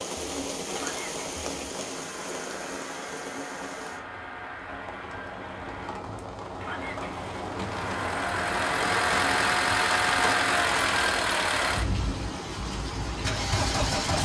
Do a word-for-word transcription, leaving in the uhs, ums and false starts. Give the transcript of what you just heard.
(no speech)